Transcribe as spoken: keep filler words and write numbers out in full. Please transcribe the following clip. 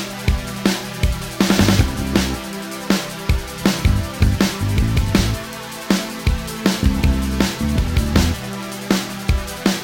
(no speech)